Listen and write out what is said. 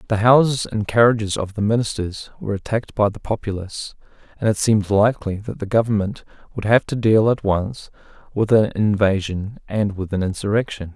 The houses and carriages of the ministers were attacked by the populace, and it seemed likely that the government would have to deal at once with an invasion and with an insurrection.